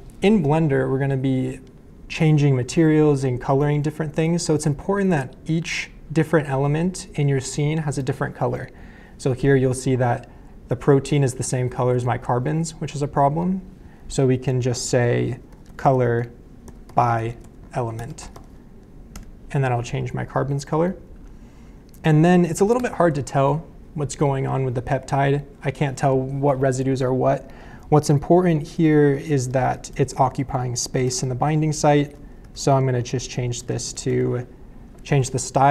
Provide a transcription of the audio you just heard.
In Blender, we're going to be changing materials and coloring different things, so it's important that each different element in your scene has a different color. So here you'll see that the protein is the same color as my carbons, which is a problem. So we can just say color by element, and then I'll change my carbon's color. And then it's a little bit hard to tell what's going on with the peptide. I can't tell what residues are what. What's important here is that it's occupying space in the binding site. So I'm going to just change this to change the style